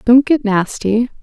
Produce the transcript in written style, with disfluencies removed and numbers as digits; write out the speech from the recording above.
Don't get nasty.